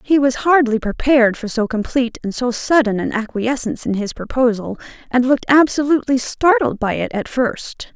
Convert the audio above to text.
He was hardly prepared for so complete and so sudden an acquiescence in his proposal, and looked absolutely startled by it at first.